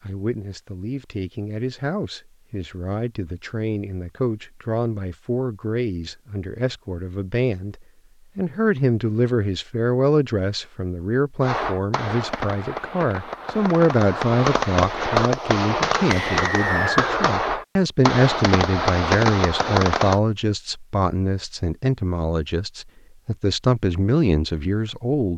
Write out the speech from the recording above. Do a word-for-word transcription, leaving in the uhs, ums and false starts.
I witnessed the leave taking at his house, his ride to the train in the coach drawn by four greys under escort of a band, and heard him deliver his farewell address from the rear platform of his private car. Somewhere about five o'clock, Pod came into camp with a good mess of trout. It has been estimated by various ornithologists, botanists, and entomologists that the stump is millions of years old.